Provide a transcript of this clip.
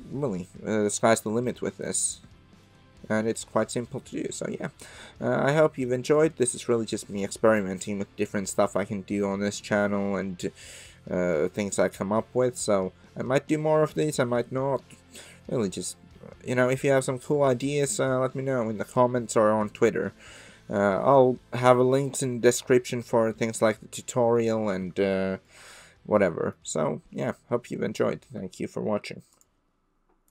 really, the sky's the limit with this. And it's quite simple to do, so yeah. I hope you've enjoyed. This is really just me experimenting with different stuff I can do on this channel and things I come up with, so I might do more of these, I might not. Really just, you know, if you have some cool ideas, let me know in the comments or on Twitter. I'll have links in the description for things like the tutorial and whatever. So yeah, hope you've enjoyed. Thank you for watching.